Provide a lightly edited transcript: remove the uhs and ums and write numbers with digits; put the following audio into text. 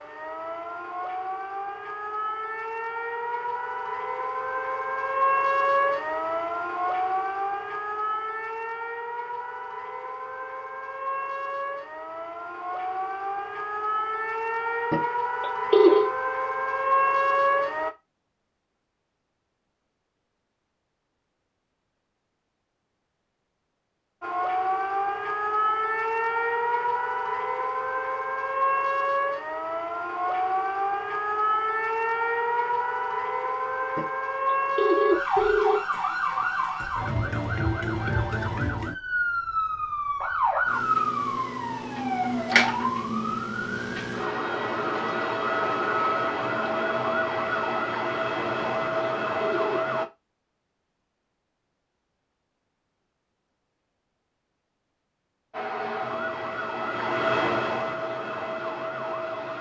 (no speech)